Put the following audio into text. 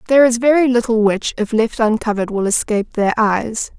There is very little which, if left uncovered, will escape their eyes.